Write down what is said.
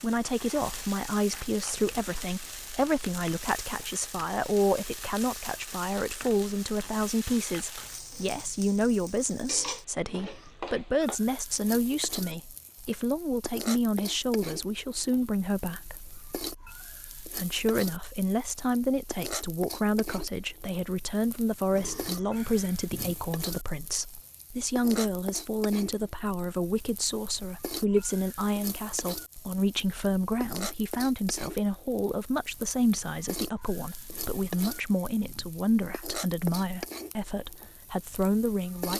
When I take it off, my eyes pierce through everything. Everything I look at catches fire, or if it cannot catch fire, it falls into 1,000 pieces. "Yes, you know your business," said he, "but birds' nests are no use to me. If Long will take me on his shoulders, we shall soon bring her back." And sure enough, in less time than it takes to walk round a cottage, they had returned from the forest, and Long presented the acorn to the prince. "This young girl has fallen into the power of a wicked sorcerer who lives in an iron castle." On reaching firm ground, he found himself in a hall of much the same size as the upper one, but with much more in it to wonder at and admire. Effort had thrown the ring right